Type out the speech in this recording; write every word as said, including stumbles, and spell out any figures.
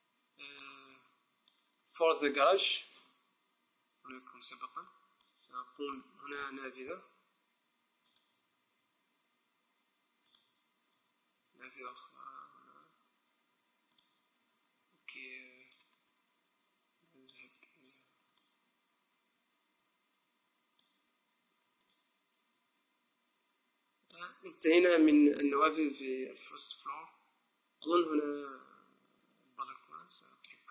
for the garage لكم سبقا سأقوم هنا نافذة نافذة أخرى هنا. أوكي نذهب انتهينا من النوافذ في الفيرست فلور. أظن هنا بلكونة سأترك